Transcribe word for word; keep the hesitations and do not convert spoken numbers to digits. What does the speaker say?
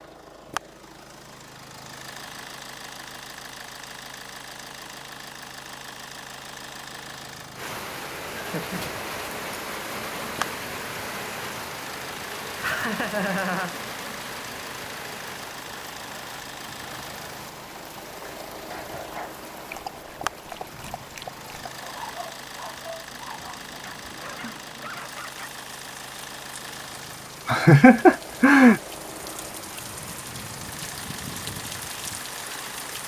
(no speech)